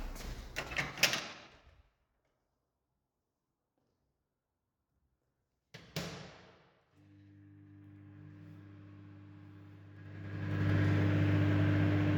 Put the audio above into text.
(no speech)